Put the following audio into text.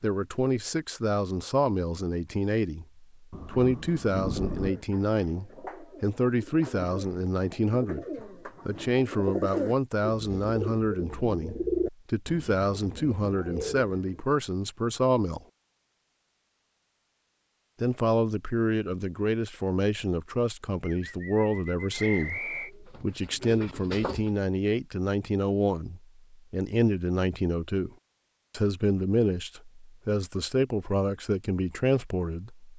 There were 26,000 sawmills in 1880, 22,000 in 1890, and 33,000 in 1900, a change from about 1,920 to 2,270 persons per sawmill. Then followed the period of the greatest formation of trust companies the world had ever seen, which extended from 1898 to 1901 and ended in 1902. It has been diminished as the staple products that can be transported